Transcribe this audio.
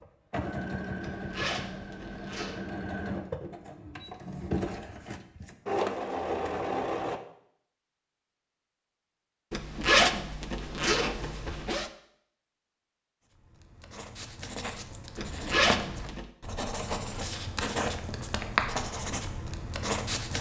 (no speech)